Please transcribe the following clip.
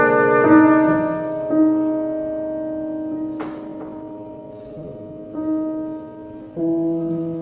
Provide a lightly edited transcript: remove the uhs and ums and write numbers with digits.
(no speech)